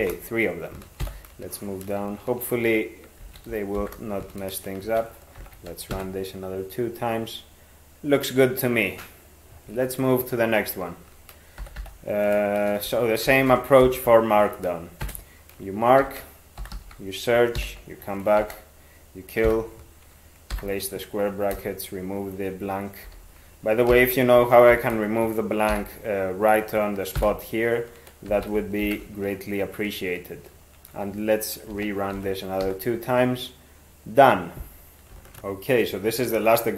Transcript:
Okay, 3 of them. Let's move down. Hopefully they will not mess things up. Let's run this another 2 times. Looks good to me. Let's move to the next one. So the same approach for markdown. You mark, you search, you come back, you kill, place the square brackets, remove the blank. By the way, if you know how I can remove the blank right on the spot here, that would be greatly appreciated. And let's rerun this another 2 times. Done. Okay, so this is the last example.